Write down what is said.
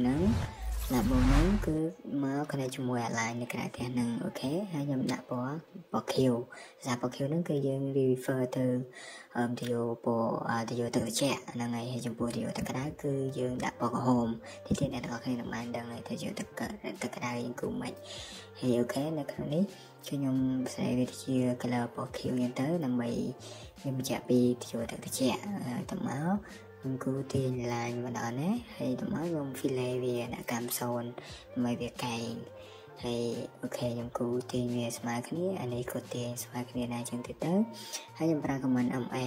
nắng là bộ nắng cứ mở cái này chung mùa lại như cái này nâng ok hay nhầm đã bỏ kill ra bỏ kill nó cứ dương refer từ điều bộ điều tự trẻ là ngày hay chung bộ điều tất cả cứ dương đã bỏ home thì thế này là khi làm ăn đang này thì điều tất cả dương cùng mình thì ok là cái này cho nhung sẽ đi chia cái là bỏ kill nhân tới là mày nhưng chả bị điều tự trẻ tầm máu cứ tiền là mà đó nè hay tụi nó dùng file về đã cam sồn mấy việc cày hay ok dùng cứ tiền về smart cái này anh ấy có tiền smart cái này trên tới hay dùng ra comment